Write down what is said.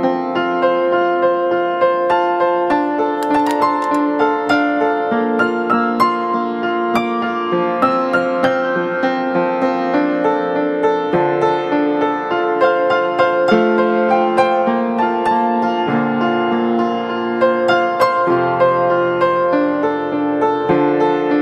(no speech)